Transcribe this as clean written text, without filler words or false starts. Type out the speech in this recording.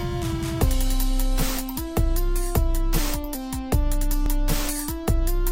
(no speech)